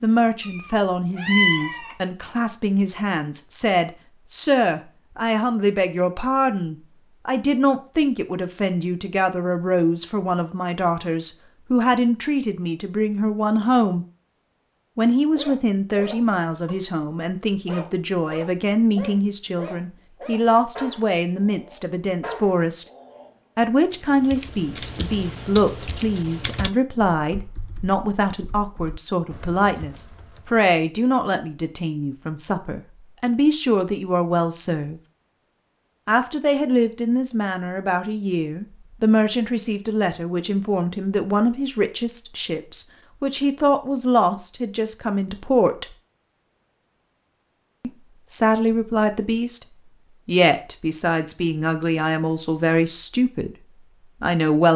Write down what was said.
The merchant fell on his knees, and clasping his hands, said, "Sir, I humbly beg your pardon. I did not think it would offend you to gather a rose for one of my daughters, who had entreated me to bring her one home." When he was within 30 miles of his home, and thinking of the joy of again meeting his children, he lost his way in the midst of a dense forest, at which kindly speech the beast looked pleased, and replied, not without an awkward sort of politeness, "Pray do not let me detain you from supper, and be sure that you are well served." After they had lived in this manner about a year, the merchant received a letter which informed him that one of his richest ships, which he thought was lost, had just come into port. Sadly replied the beast, "Yet, besides being ugly, I am also very stupid. I know well